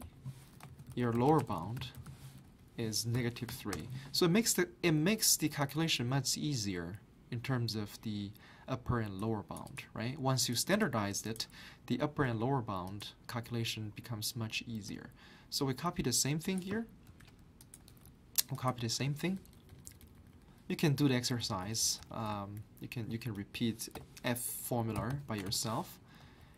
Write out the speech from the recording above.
your lower bound is -3. So it makes the calculation much easier in terms of the upper and lower bound, right? Once you standardize it, the upper and lower bound calculation becomes much easier. So we copy the same thing here. We'll copy the same thing. You can do the exercise. You can repeat F formula by yourself.